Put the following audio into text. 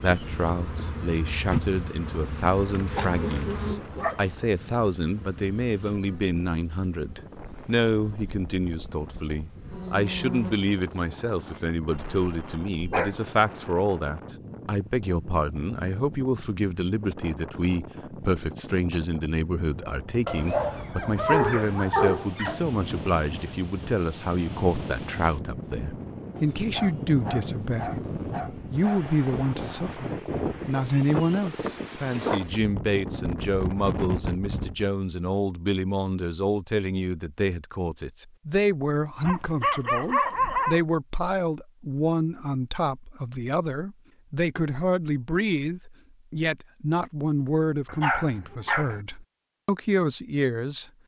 Petrout lay shattered into 1,000 fragments. I say 1,000, but they may have only been 900. No, he continues thoughtfully. I shouldn't believe it myself if anybody told it to me, but it's a fact for all that. I beg your pardon. I hope you will forgive the liberty that we, perfect strangers in the neighborhood, are taking, but my friend here and myself would be so much obliged if you would tell us how you caught that trout up there. In case you do disobey, you will be the one to suffer, not anyone else. Fancy Jim Bates and Joe Muggles and Mr. Jones and old Billy Maunders all telling you that they had caught it. They were uncomfortable. They were piled one on top of the other. They could hardly breathe, yet not one word of complaint was heard. Pinocchio's ears